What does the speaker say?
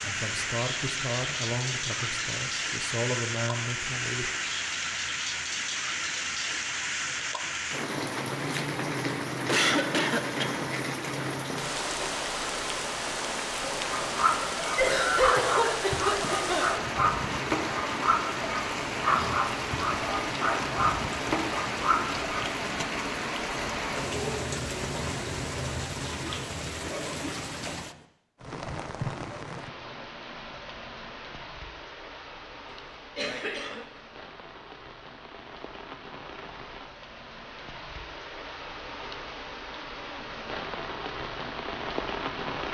from star to star along the traffic stars. The soul of a man making a living.